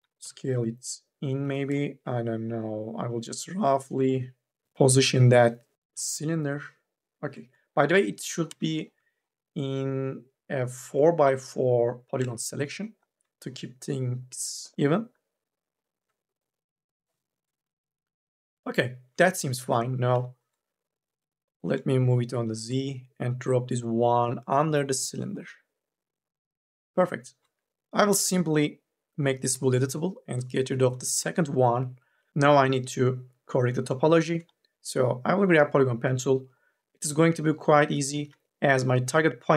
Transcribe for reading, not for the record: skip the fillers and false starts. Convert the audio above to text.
scale it in maybe. I don't know. I will just roughly position that cylinder. Okay. By the way, it should be in a 4x4 polygon selection to keep things even. Okay, that seems fine. Now, let me move it on the Z and drop this one under the cylinder. Perfect. I will simply make this bool editable and get rid of the second one. Now I need to correct the topology. So I will grab polygon pen tool. It is going to be quite easy as my target point